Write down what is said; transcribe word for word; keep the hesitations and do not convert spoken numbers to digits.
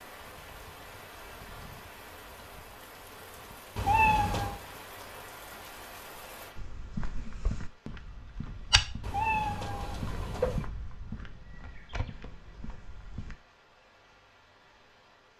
(no speech)